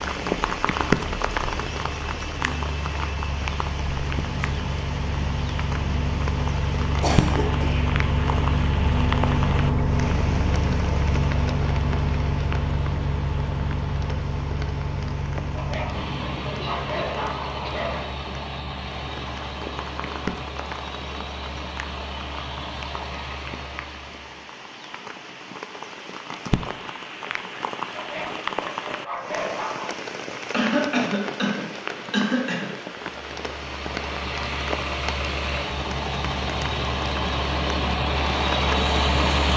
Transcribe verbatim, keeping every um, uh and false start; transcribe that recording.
(no speech)